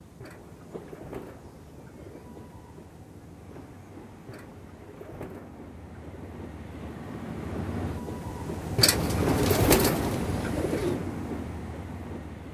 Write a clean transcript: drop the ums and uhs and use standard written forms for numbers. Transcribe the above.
(no speech)